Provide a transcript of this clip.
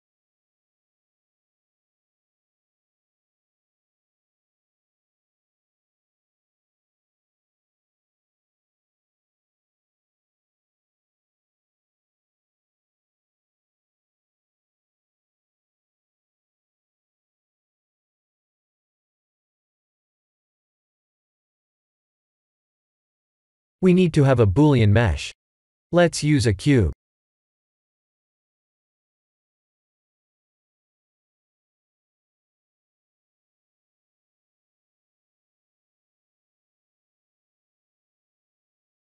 We need to have a Boolean mesh. Let's use a cube.